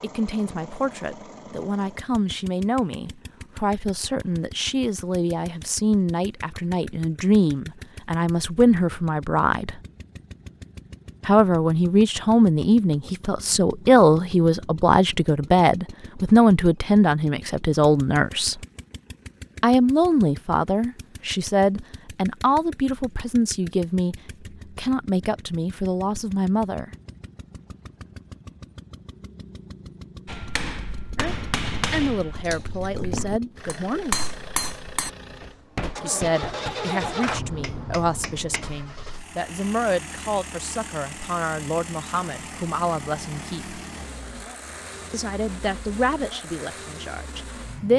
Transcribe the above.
It contains my portrait, that when I come she may know me, for I feel certain that she is the lady I have seen night after night in a dream, and I must win her for my bride. However, when he reached home in the evening, he felt so ill he was obliged to go to bed, with no one to attend on him except his old nurse. "I am lonely, father," she said, "and all the beautiful presents you give me cannot make up to me for the loss of my mother." And the little hare politely said, "Good morning." He said, "It hath reached me, O auspicious king, that Zumurrud called for succor upon our Lord Mohammed, whom Allah bless and keep. Decided that the rabbit should be left in charge.